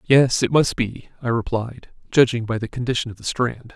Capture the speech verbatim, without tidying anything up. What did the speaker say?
"Yes, it must be," I replied, judging by the condition of the strand.